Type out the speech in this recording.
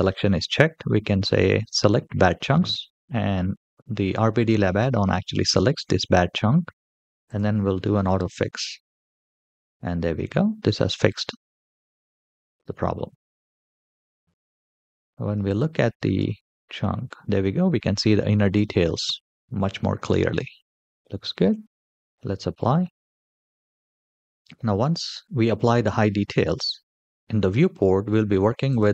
selection is checked, we can say select bad chunks, and the RPD lab add-on actually selects this bad chunk, and then we'll do an auto fix. And there we go. This has fixed the problem. When we look at the chunk, there we go. We can see the inner details much more clearly. Looks good. Let's apply. Now, once we apply the high details, in the viewport, we'll be working with